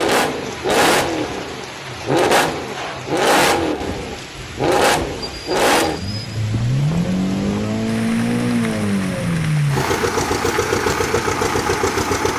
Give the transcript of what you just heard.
(no speech)